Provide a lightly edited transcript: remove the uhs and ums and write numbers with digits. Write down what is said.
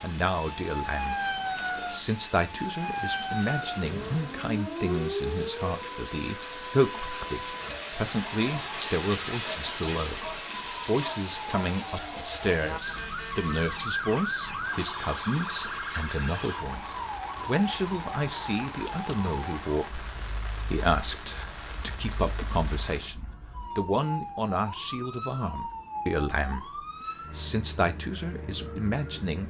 And now, dear lamb, since thy tutor is imagining unkind things in his heart for thee, go quickly. Presently there were voices below, voices coming up the stairs, the nurse's voice, his cousin's, and another voice. "When shall I see the other Mouldiwarp?" he asked, to keep up the conversation. "The one on our shield of arms." "Dear lamb, since thy tutor is imagining